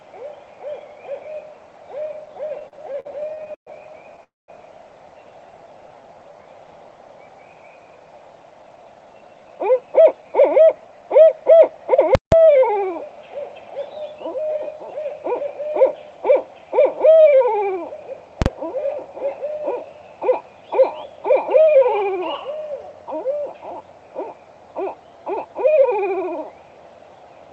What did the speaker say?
(no speech)